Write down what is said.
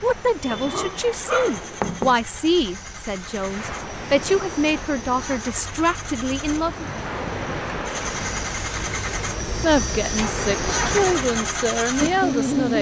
What the devil should she see?" "Why, see," said Jones, "that you have made her daughter distractedly in love." "They're getting 6 children, sir, and the eldest not